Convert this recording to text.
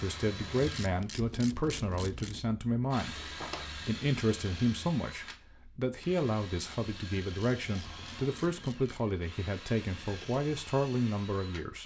requested the great man to attend personally to the San Tome mine. It interested him so much that he allowed this hobby to give a direction to the first complete holiday he had taken for quite a startling number of years.